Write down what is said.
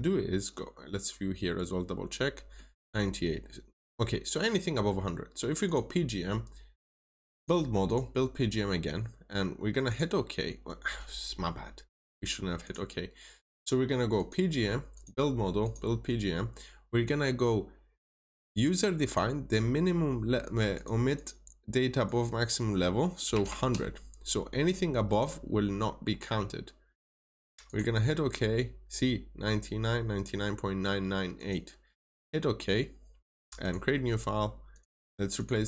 do is go, let's view here as well, double check. 98. Okay, so anything above 100. So if we go PGM, build model, build PGM again, and we're gonna hit OK. My bad, we shouldn't have hit OK. So we're gonna go PGM, build model, build PGM. We're gonna go user defined, the minimum omit data above maximum level, so 100. So anything above will not be counted. We're gonna hit OK. See, 99, 99.998. Hit OK and create new file. Let's replace